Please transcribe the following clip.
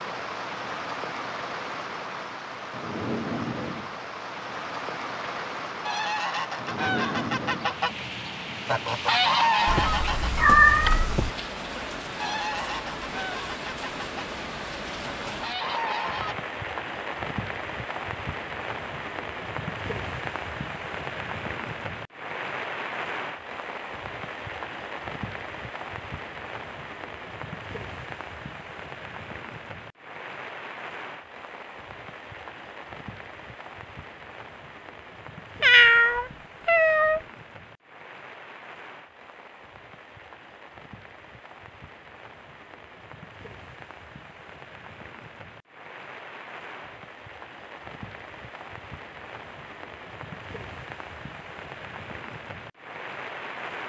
(no speech)